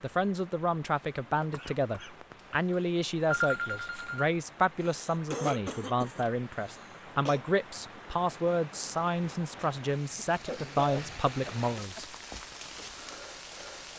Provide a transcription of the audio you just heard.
The Friends of the Rum Traffic have banded together, annually issue their circulars, raise fabulous sums of money to advance their interest, and by grips, passwords, signs and stratagems set at defiance public morals.